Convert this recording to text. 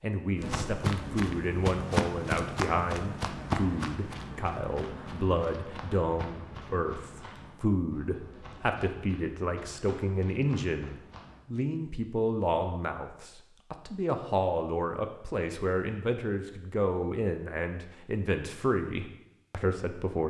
and we'll step on food in one hole and out behind. Food, Kyle, blood, dung, earth, food. Have to feed it like stoking an engine. Lean people, long mouths. Ought to be a hall or a place where inventors could go in and invent free. Better said before